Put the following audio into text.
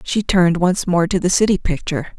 She turned once more to the city picture.